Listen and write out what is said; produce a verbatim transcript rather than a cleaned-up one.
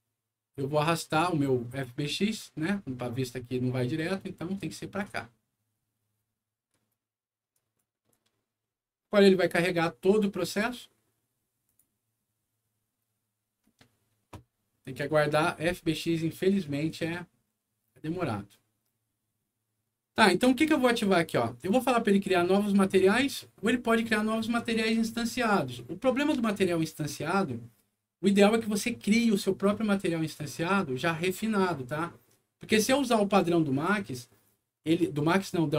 Eu vou arrastar o meu F B X, né? Para ver se aqui não vai direto, então tem que ser para cá. Agora ele vai carregar todo o processo. Tem que aguardar. F B X, infelizmente, é demorado. Tá, então o que, que eu vou ativar aqui, ó? Eu vou falar para ele criar novos materiais, ou ele pode criar novos materiais instanciados. O problema do material instanciado, o ideal é que você crie o seu próprio material instanciado já refinado, tá? Porque se eu usar o padrão do Max, ele, do Max não,